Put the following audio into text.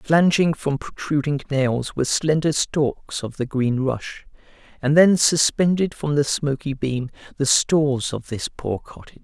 flanging from protruding nails were slender stalks of the green rush, and then suspended from the smoky beam the stores of this poor cottage.